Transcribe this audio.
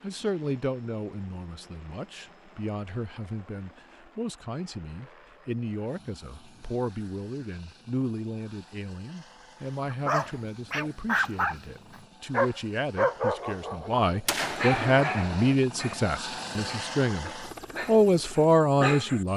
I certainly don't know enormously much, beyond her having been most kind to me in New York as a poor, bewildered, and newly landed alien, and my having tremendously appreciated it. To which he added, who scarce knew why, that had an immediate success. Mrs. Stringham. Oh, as far on as you like.